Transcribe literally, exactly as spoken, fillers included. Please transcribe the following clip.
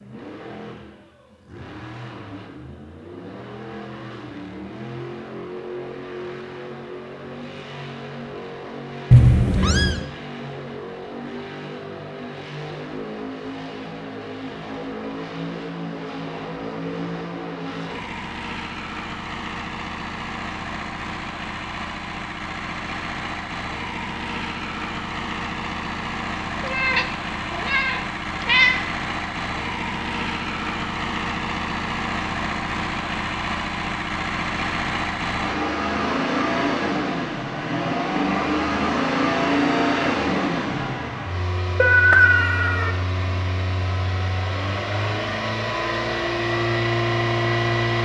(no speech)